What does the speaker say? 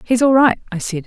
"He's all right," I said.